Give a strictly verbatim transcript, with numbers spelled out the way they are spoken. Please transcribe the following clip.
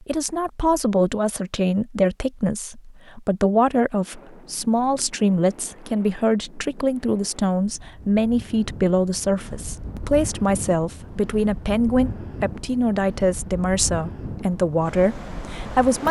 It is not possible to ascertain their thickness, but the water of small streamlets can be heard trickling through the stones many feet below the surface. Placed myself between a penguin, Aptenodytes demersa, and the water, I was